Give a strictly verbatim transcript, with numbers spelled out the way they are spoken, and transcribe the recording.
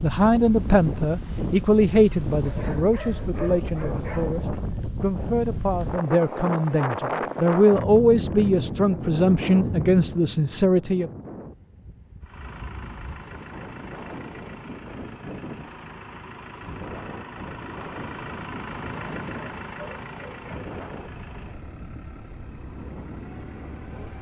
The hind and the panther, equally hated by the ferocious population of the forest, conferred a part in their common danger. There will always be a strong presumption against the sincerity of